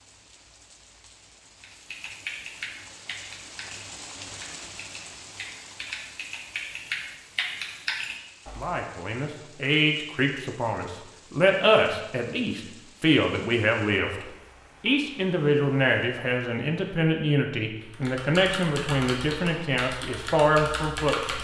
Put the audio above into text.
My holiness, age creeps upon us. Let us, at least, feel that we have lived. Each individual narrative has an independent unity, and the connection between the different accounts is far from close.